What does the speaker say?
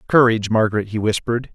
"Courage, Margaret," he whispered.